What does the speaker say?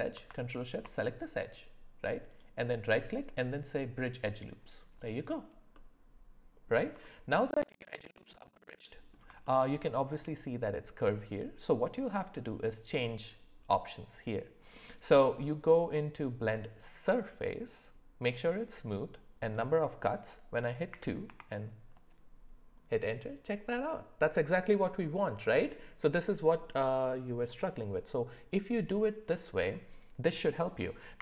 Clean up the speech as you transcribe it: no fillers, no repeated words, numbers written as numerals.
edge, Control Shift, select this edge, right? And then right click and then say bridge edge loops. There you go, right? Now that your edge loops are bridged, you can obviously see that it's curved here. So what you'll have to do is change options here. So you go into blend surface, make sure it's smooth, and number of cuts. When I hit 2 and hit enter, check that out. That's exactly what we want, right? So this is what you were struggling with. So if you do it this way, this should help you.